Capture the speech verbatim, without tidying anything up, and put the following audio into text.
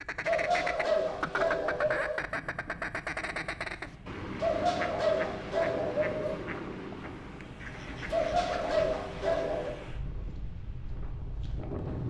(no speech)